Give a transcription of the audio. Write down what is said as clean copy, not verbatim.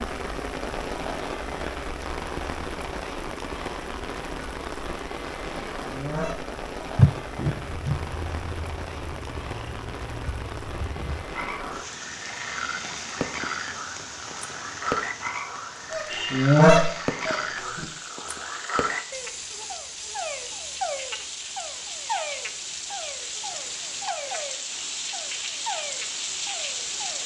(no speech)